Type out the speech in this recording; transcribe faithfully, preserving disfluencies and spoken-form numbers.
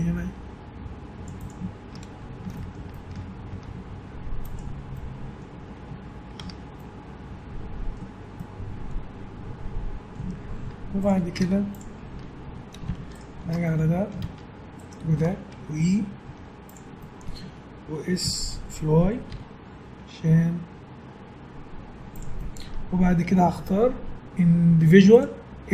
ใช่ไหมوبعد كده هاجي على ده وده وإي وإس في الواي عشان وبعد كده هختار individual